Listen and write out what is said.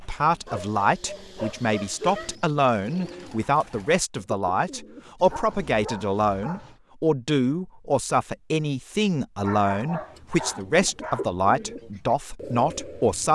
part of light which may be stopped alone without the rest of the light, or propagated alone, or do or suffer anything alone which the rest of the light doth not or